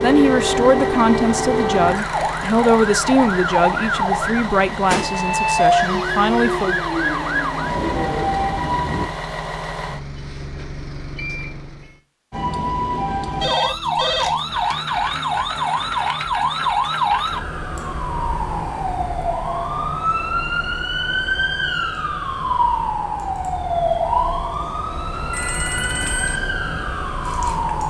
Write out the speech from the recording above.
Then he restored the contents to the jug, held over the steam of the jug each of the 3 bright glasses in succession, finally folded.